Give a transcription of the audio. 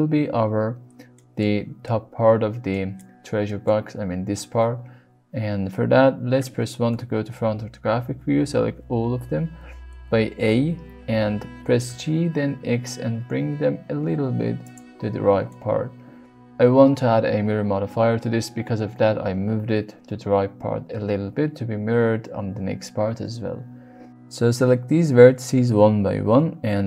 will be the top part of the treasure box, I mean this part. And for that, let's press 1 to go to front orthographic view, select all of them by A and press G, then X, and bring them a little bit to the right part. I want to add a mirror modifier to this. Because of that, I moved it to the right part a little bit to be mirrored on the next part as well. So select these vertices one by one and